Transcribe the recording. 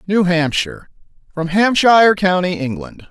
New Hampshire. From Hampshire County, England.